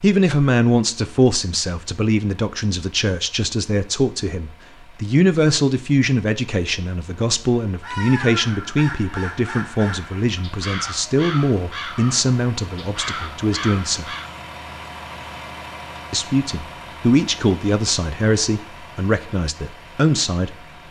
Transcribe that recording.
Even if a man wants to force himself to believe in the doctrines of the Church just as they are taught to him, the universal diffusion of education and of the gospel and of communication between people of different forms of religion presents a still more insurmountable obstacle to his doing so. Disputing, who each called the other side heresy and recognized their own side